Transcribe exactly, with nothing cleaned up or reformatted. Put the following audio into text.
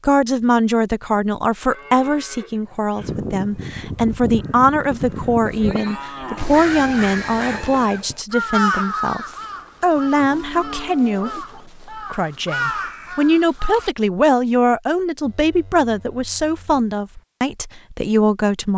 guards of Monsieur the Cardinal are forever seeking quarrels with them, and for the honour of the corps even, the poor young men are obliged to defend themselves." "Oh, Lamb, how can you?" cried Jane, "when you know perfectly well you're our own little baby brother that we're so fond of." "Right that you will go tomorrow